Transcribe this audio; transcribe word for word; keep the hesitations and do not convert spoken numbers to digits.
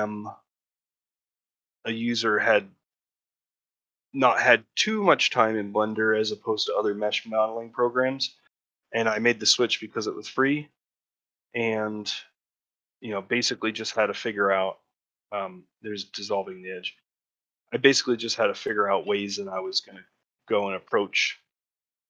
um, a user had not had too much time in Blender as opposed to other mesh modeling programs, and I made the switch because it was free, and you know, basically just had to figure out, um, there's dissolving the edge. I basically just had to figure out ways that I was going to go and approach